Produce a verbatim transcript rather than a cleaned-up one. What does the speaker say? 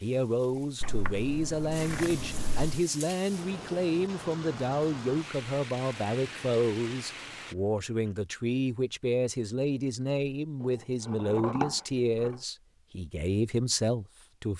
He arose to raise a language and his land reclaim from the dull yoke of her barbaric foes, watering the tree which bears his lady's name with his melodious tears. He gave himself to